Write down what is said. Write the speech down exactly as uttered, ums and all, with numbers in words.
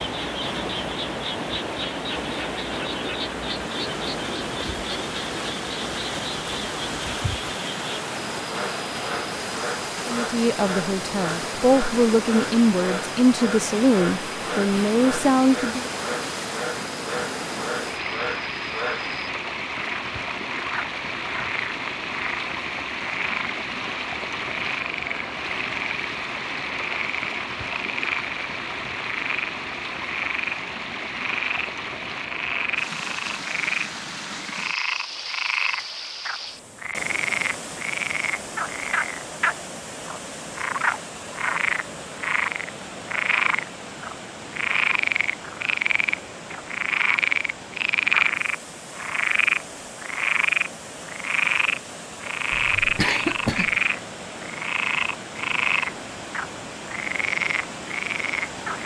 Of the hotel. Both were looking inwards into the saloon, where no sound could be.